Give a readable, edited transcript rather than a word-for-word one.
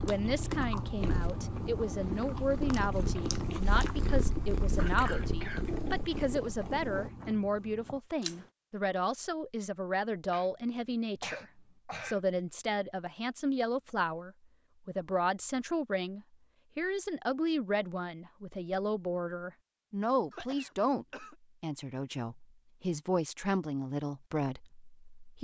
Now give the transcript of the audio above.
When this kind came out, it was a noteworthy novelty, not because it was a novelty, but because it was a better and more beautiful thing. The red also is of a rather dull and heavy nature, so that instead of a handsome yellow flower with a broad central ring, here is an ugly red one with a yellow border." "No, please don't," answered Ojo, his voice trembling a little. "Bread.